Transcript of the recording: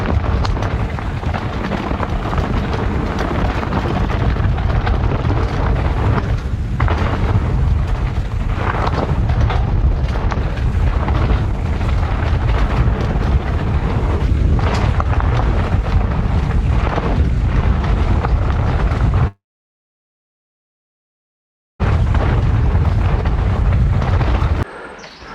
(no speech)